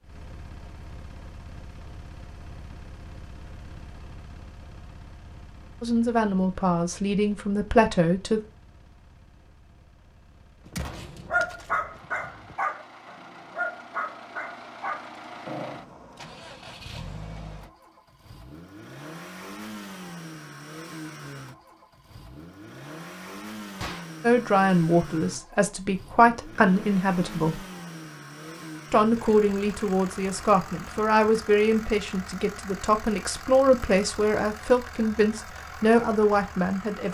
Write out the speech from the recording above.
Thousands of animal paths leading from the plateau to so dry and waterless as to be quite uninhabitable. On accordingly towards the escarpment, for I was very impatient to get to the top and explore a place where I felt convinced no other white man had ever